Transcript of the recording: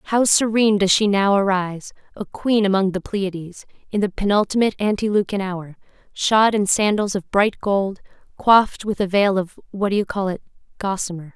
How serene does she now arise, a queen among the Pleiades, in the penultimate antelucan hour, shod in sandals of bright gold, coiffed with a veil of, gossamer.